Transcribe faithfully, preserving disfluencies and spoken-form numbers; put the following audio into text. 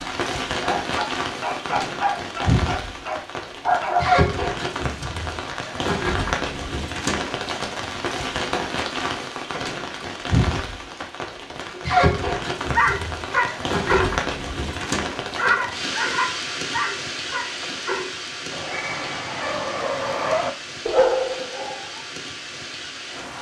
(no speech)